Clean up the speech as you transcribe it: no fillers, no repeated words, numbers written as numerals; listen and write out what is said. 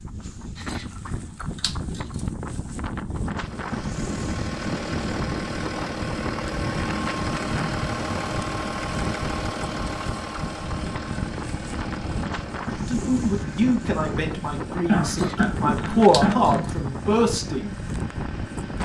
With you can I vent my griefs and keep my poor heart from bursting.